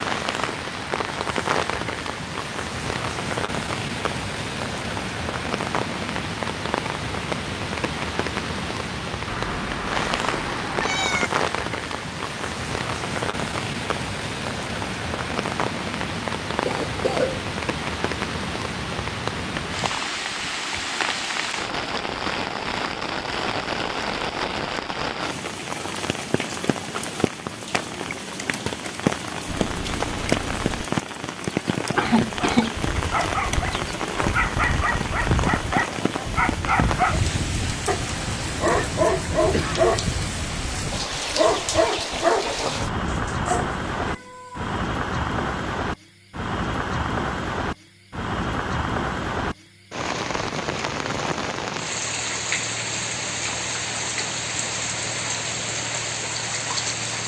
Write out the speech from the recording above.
(no speech)